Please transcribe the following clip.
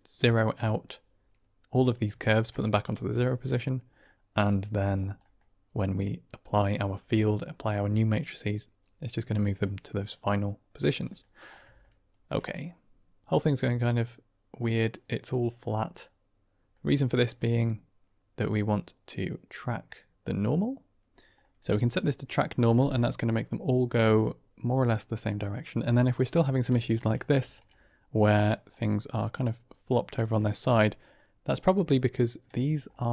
zero out all of these curves, put them back onto the 0 position, and then when we apply our field, apply our new matrices, it's just going to move them to those final positions. Okay, whole thing's going kind of weird. It's all flat. Reason for this being that we want to track the normal. So we can set this to track normal, and that's going to make them all go more or less the same direction. And then if we're still having some issues like this, where things are kind of flopped over on their side, that's probably because these are